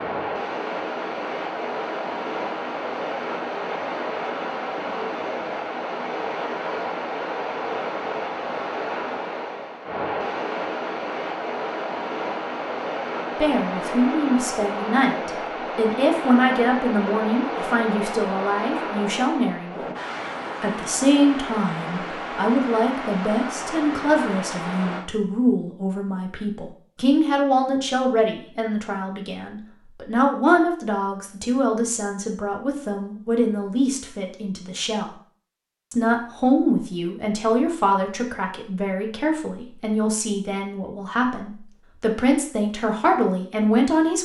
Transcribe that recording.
Bear with whom we spend the night, and if when I get up in the morning I find you still alive, you shall marry me. At the same time, I would like the best and cleverest of you to rule over my people." King had a walnut shell ready, and the trial began. But not one of the dogs the 2 eldest sons had brought with them would in the least fit into the shell. "Not home with you, and tell your father to crack it very carefully, and you'll see then what will happen." The prince thanked her heartily and went on his